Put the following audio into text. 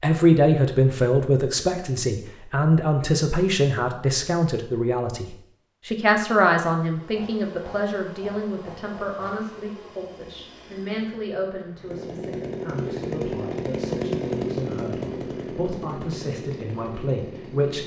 Every day had been filled with expectancy, and anticipation had discounted the reality. She cast her eyes on him, thinking of the pleasure of dealing with the temper honestly coltish and manfully open to a specific touch. But I persisted in my plea, which